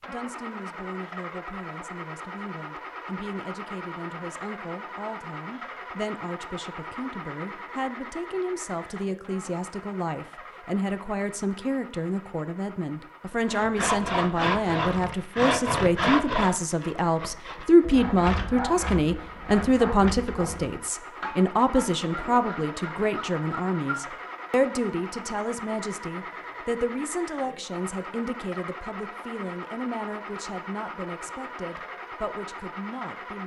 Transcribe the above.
Dunstan was born of noble parents in the west of England, and being educated under his uncle, Aldhelm, then Archbishop of Canterbury, had betaken himself to the ecclesiastical life, and had acquired some character in the court of Edmund. A French army sent to them by land would have to force its way through the passes of the Alps, through Piedmont, through Tuscany, and through the Pontifical States, in opposition probably to great German armies. Their duty to tell His Majesty that the recent elections had indicated the public feeling in a manner which had not been expected, but which could not be